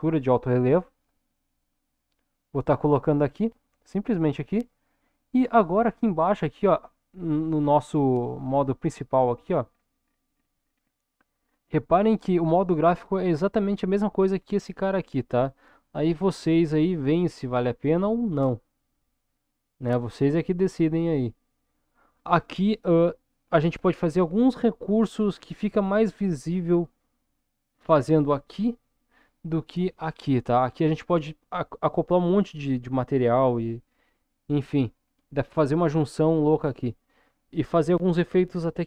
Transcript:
textura de alto relevo. Vou estar colocando aqui, simplesmente aqui. E agora aqui embaixo, aqui, ó, no nosso modo principal aqui, ó. Reparem que o modo gráfico é exatamente a mesma coisa que esse cara aqui, tá? Aí vocês aí veem se vale a pena ou não, né? Vocês é que decidem aí. Aqui a gente pode fazer alguns recursos que fica mais visível fazendo aqui do que aqui, tá? Aqui a gente pode acoplar um monte de material e, enfim, dá pra fazer uma junção louca aqui. E fazer alguns efeitos até